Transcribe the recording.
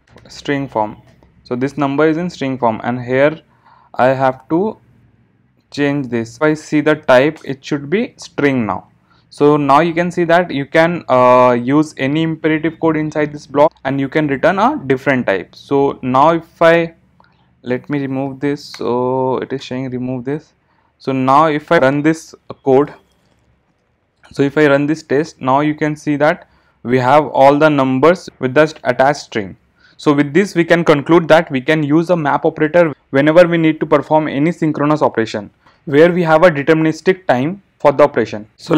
string form. So this number is in string form, and here I have to change this. If I see the type, it should be string now. So now you can see that you can use any imperative code inside this block and you can return a different type. So now if I, let me remove this, so it is saying remove this. So now if I run this code, so if I run this test, now you can see that we have all the numbers with the attached string. So with this we can conclude that we can use a map operator whenever we need to perform any synchronous operation where we have a deterministic time for the operation. So